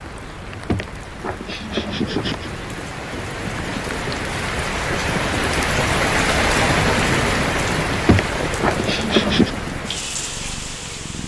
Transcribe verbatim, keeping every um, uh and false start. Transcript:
(no speech)